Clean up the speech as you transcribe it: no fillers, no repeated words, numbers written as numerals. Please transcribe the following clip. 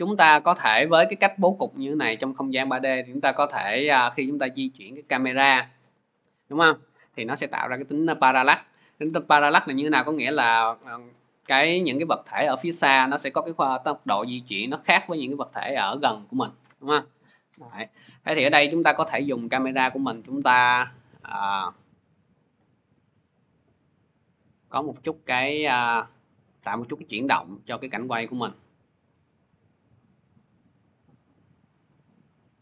chúng ta có thể với cái cách bố cục như thế này trong không gian 3D thì chúng ta có thể khi chúng ta di chuyển cái camera, đúng không, thì nó sẽ tạo ra cái tính parallax. Tính parallax là như thế nào? Có nghĩa là những cái vật thể ở phía xa nó sẽ có cái tốc độ di chuyển nó khác với những cái vật thể ở gần của mình, đúng không? Đấy. Thế thì ở đây chúng ta có thể dùng camera của mình, chúng ta có một chút cái tạo một chút cái chuyển động cho cái cảnh quay của mình.